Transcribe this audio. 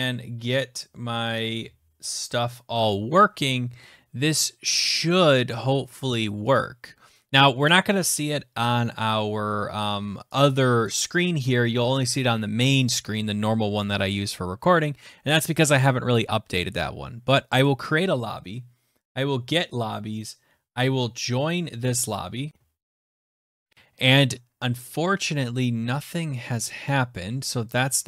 and get my stuff all working, this should hopefully work. Now, we're not going to see it on our other screen here. You'll only see it on the main screen, the normal one that I use for recording. And that's because I haven't really updated that one. But I will create a lobby. I will get lobbies. I will join this lobby. And unfortunately, nothing has happened. So that's